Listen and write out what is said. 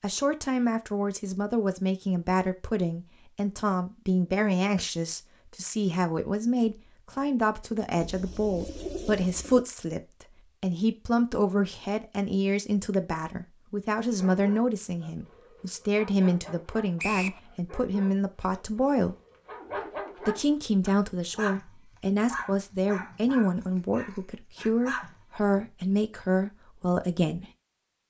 A short time afterwards his mother was making a batter pudding, and Tom, being very anxious to see how it was made, climbed up to the edge of the bowl. But his foot slipped, and he plumped over head and ears into the batter, without his mother noticing him, who stirred him into the pudding bag and put him in the pot to boil. The King came down to the shore, and asked was there anyone on board who could cure her and make her well again.